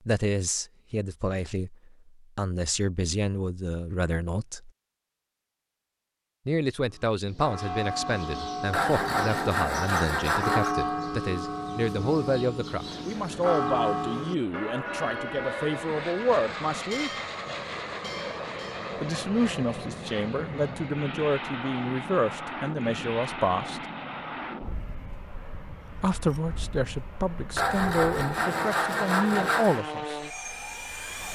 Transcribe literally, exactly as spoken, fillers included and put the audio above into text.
That is, he added politely, unless you're busy and would uh, rather not. Nearly twenty thousand pounds had been expended, and Fogg left the hall and dungeon to the captain, that is, near the whole valley of the crowd. We must all bow to you and try to get a favorable word, must we? The dissolution of this chamber led to the majority being reversed, and the measure was passed. Afterwards, there's a public scandal, and it reflects upon me and all of us.